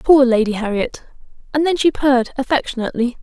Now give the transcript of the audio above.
Poor Lady Harriet. And then she purred affectionately.